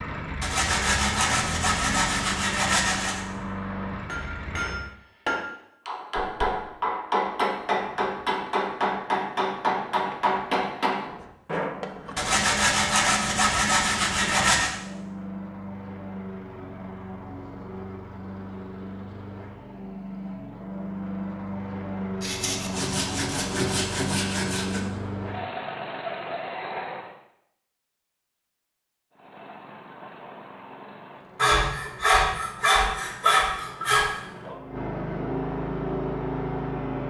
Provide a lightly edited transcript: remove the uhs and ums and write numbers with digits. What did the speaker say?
(no speech)